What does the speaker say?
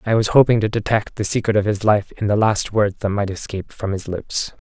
I was hoping to detect the secret of his life in the last words that might escape from his lips.